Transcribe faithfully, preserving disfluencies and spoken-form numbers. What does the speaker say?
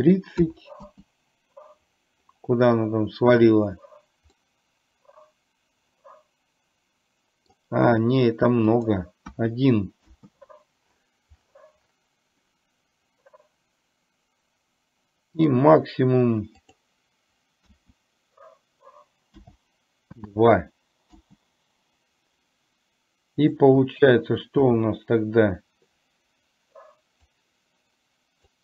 тридцать. Куда она там свалила? А, не, это много. Один. И максимум два. И получается, что у нас тогда?